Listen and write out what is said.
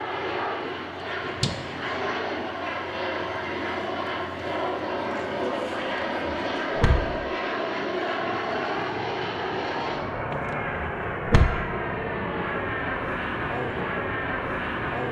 (no speech)